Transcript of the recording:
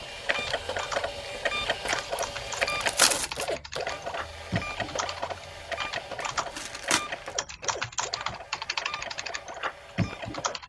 (no speech)